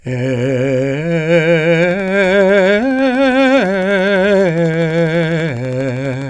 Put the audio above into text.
(no speech)